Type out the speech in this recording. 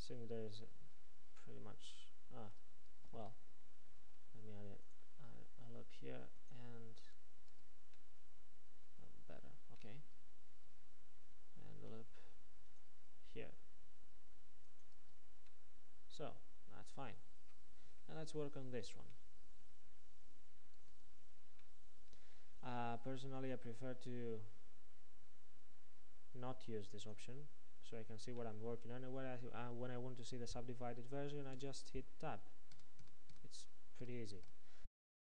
assuming there's pretty much well, let me add it all up here and better, okay, and a loop here. So that's fine, and let's work on this one. Personally, I prefer to not use this option, so I can see what I'm working on, and when I want to see the subdivided version, I just hit tab. It's pretty easy.